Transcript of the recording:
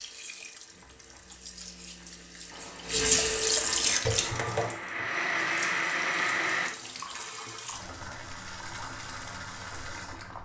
(no speech)